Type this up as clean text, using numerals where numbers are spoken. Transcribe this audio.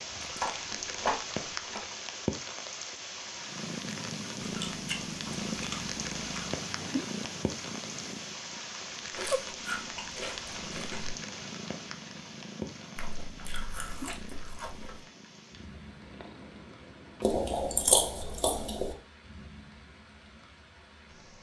(no speech)